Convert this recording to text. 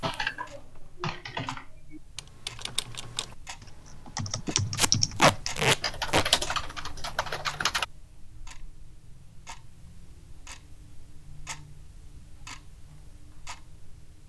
(no speech)